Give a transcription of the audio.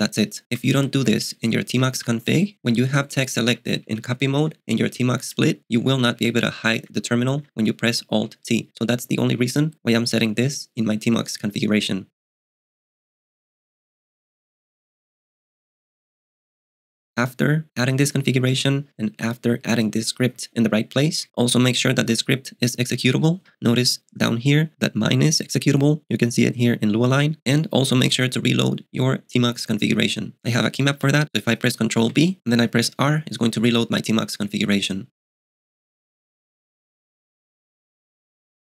That's it. If you don't do this in your Tmux config, when you have text selected in copy mode in your Tmux split, you will not be able to hide the terminal when you press Alt-T. So that's the only reason why I'm setting this in my Tmux configuration. After adding this configuration and after adding this script in the right place, also make sure that this script is executable. Notice down here that mine is executable. You can see it here in Lua line. And also make sure to reload your Tmux configuration. I have a keymap for that. If I press Ctrl B and then I press R, it's going to reload my Tmux configuration.